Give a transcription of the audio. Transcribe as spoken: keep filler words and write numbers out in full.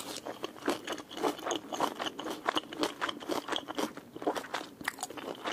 (no speech)